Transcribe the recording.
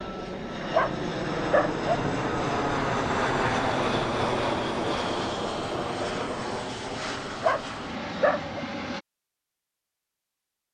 (no speech)